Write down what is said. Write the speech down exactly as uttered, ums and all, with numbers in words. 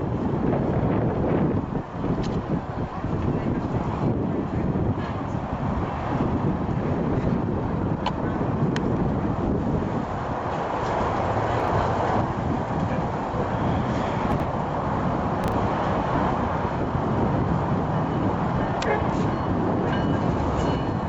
(no speech)